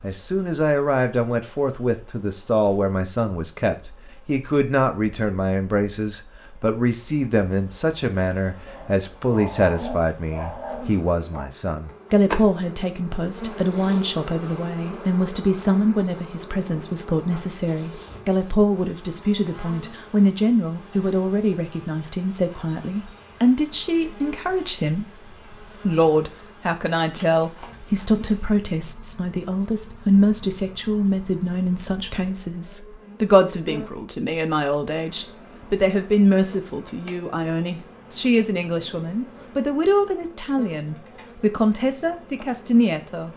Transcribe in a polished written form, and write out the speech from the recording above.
As soon as I arrived, I went forthwith to the stall where my son was kept. He could not return my embraces, but received them in such a manner as fully satisfied me he was my son. Galipaud had taken post at a wine shop over the way, and was to be summoned whenever his presence was thought necessary. Galipaud would have disputed the point, when the general, who had already recognised him, said quietly, "And did she encourage him?" "Lord, how can I tell?" He stopped her protests by the oldest and most effectual method known in such cases. "The gods have been cruel to me in my old age, but they have been merciful to you, Ione. She is an Englishwoman, but the widow of an Italian, the Contessa di Castagneto.